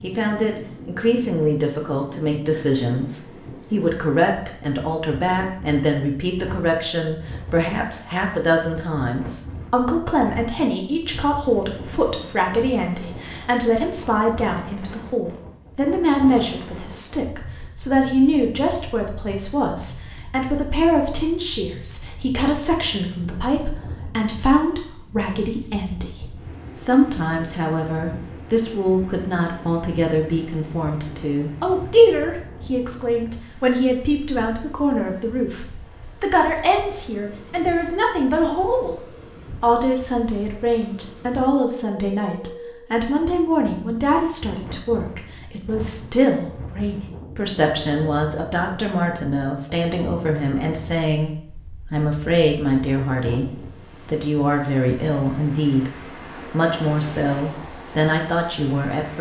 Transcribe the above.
He found it increasingly difficult to make decisions. He would correct and alter back and then repeat the correction perhaps half a dozen times. Uncle Clem and Henny each caught hold of a foot of Raggedy Andy and let him slide down into the hole. Then the man measured with his stick, so that he knew just where the place was, and with a pair of tin shears he cut a section from the pipe and found Raggedy Andy. Sometimes, however, this rule could not altogether be conformed to. "Oh dear!" he exclaimed, when he had peeped around the corner of the roof. "The gutter ends here, and there is nothing but a hole!" All day Sunday it rained, and all of Sunday night, and Monday morning when Daddy started to work, it was still raining. Perception was of Dr. Martineau standing over him and saying, "I'm afraid, my dear Hardy, that you are very ill indeed, much more so than I thought you were at first."